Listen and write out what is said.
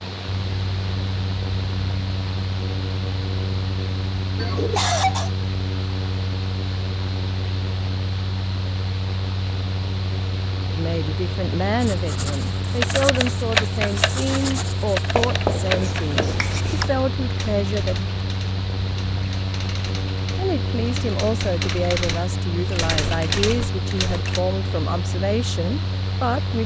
Made a different man of Edwin. They seldom saw the same scenes or thought the same things. He felt with pleasure that and it pleased him also to be able thus to utilize ideas which he had formed from observation, but with